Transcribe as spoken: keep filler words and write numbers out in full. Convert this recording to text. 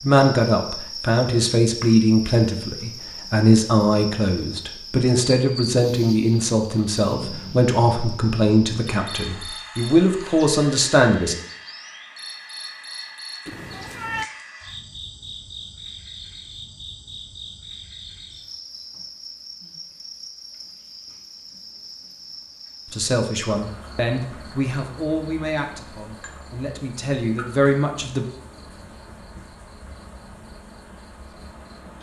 The man got up, found his face bleeding plentifully, and his eye closed, but instead of resenting the insult himself, went off and complained to the captain. "You will of course understand this." It's a selfish one. Then we have all we may act upon, and let me tell you that very much of the